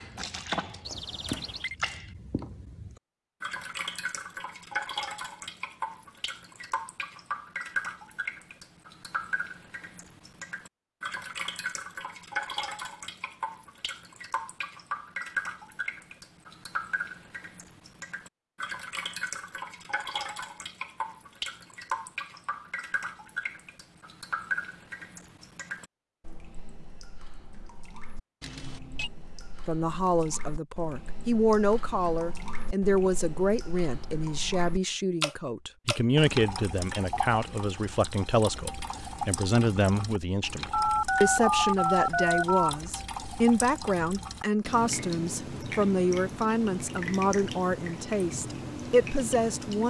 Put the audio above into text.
From the hollows of the park. He wore no collar, and there was a great rent in his shabby shooting coat. He communicated to them an account of his reflecting telescope and presented them with the instrument. The reception of that day was, in background and costumes from the refinements of modern art and taste, it possessed one